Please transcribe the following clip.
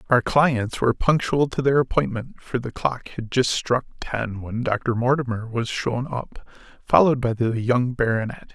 Our clients were punctual to their appointment, for the clock had just struck 10 when Dr. Mortimer was shown up, followed by the young baronet.